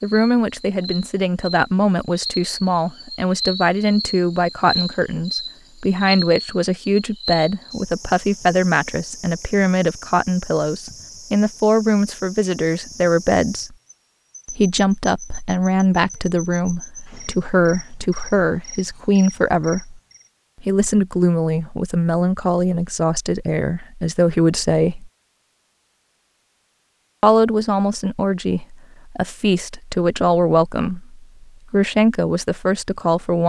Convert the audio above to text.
The room in which they had been sitting till that moment was too small, and was divided in two by cotton curtains, behind which was a huge bed with a puffy feather mattress and a pyramid of cotton pillows. In the 4 rooms for visitors there were beds. He jumped up and ran back to the room. To her, his queen forever. He listened gloomily, with a melancholy and exhausted air, as though he would say. Followed was almost an orgy, a feast to which all were welcome. Grushenka was the first to call for wine.